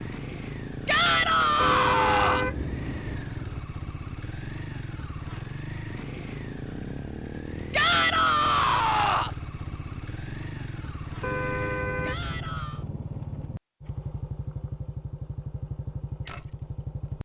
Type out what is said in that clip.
Get off! Get off! Get off!